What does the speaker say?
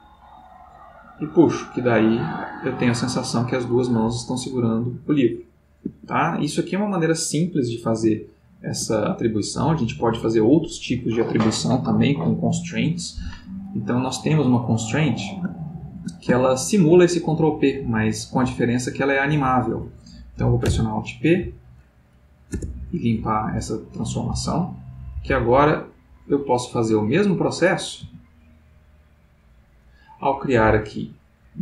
e puxo, que daí eu tenho a sensação que as duas mãos estão segurando o livro. Tá? Isso aqui é uma maneira simples de fazer essa atribuição. A gente pode fazer outros tipos de atribuição também com constraints. Então nós temos uma constraint que ela simula esse Ctrl+P, mas com a diferença que ela é animável. Então eu vou pressionar Alt+P e limpar essa transformação, que agora eu posso fazer o mesmo processo ao criar aqui